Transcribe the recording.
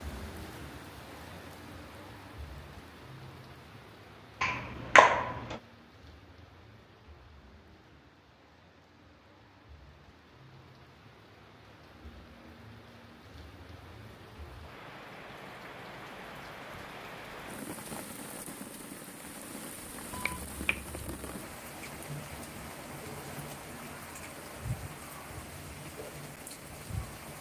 (no speech)